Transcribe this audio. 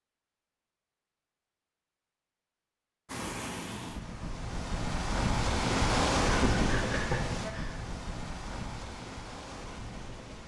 (no speech)